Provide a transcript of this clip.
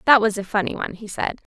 "That was a funny one," he said.